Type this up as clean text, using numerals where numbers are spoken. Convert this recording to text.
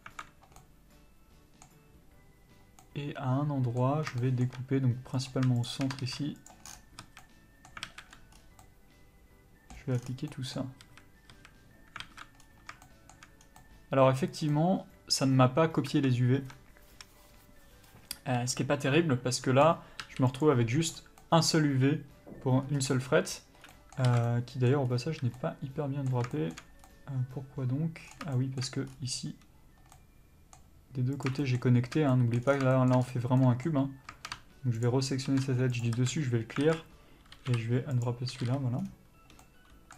Et à un endroit, je vais découper, donc principalement au centre ici. Je vais appliquer tout ça. Alors effectivement, ça ne m'a pas copié les UV. Ce qui n'est pas terrible, parce que là, je me retrouve avec juste un seul UV pour une seule frette. Qui d'ailleurs au passage n'est pas hyper bien drapé. Pourquoi donc? Ah oui, parce que ici, des deux côtés j'ai connecté, hein. N'oubliez pas que là on fait vraiment un cube, hein. Donc je vais resectionner cet edge du dessus, je vais le clear, et je vais unwrapper celui-là, voilà.